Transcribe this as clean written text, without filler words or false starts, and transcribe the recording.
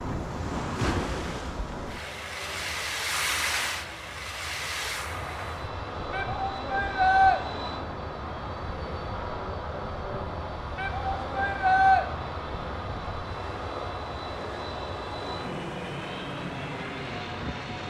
(no speech)